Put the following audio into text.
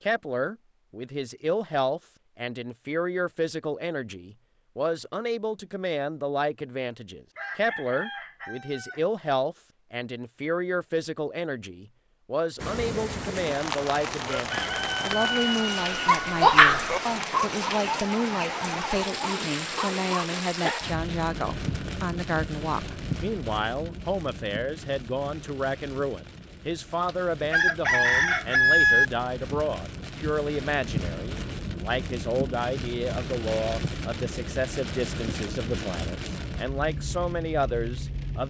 Kepler, with his ill health and inferior physical energy, was unable to command the like advantages. Kepler, with his ill health and inferior physical energy, was unable to command the like advantages. Lovely moonlight met my view. Oh, it was like the moonlight on the fatal evening when Naomi had met John Jago on the garden walk. Meanwhile, home affairs had gone to wreck and ruin. His father abandoned the home and later died abroad, purely imaginary, like his old idea of the law of the successive distances of the planets, and like so many others of